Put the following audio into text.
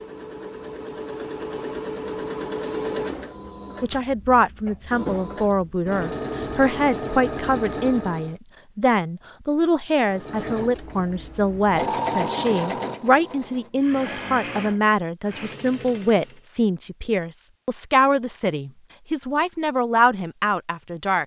which I had brought from the temple of Boro-Budor, her head quite covered in by it. Then, the little hairs at her lip corners still wet, says she, right into the inmost heart of a matter does her simple wit seem to pierce. "We'll scour the city." His wife never allowed him out after dark.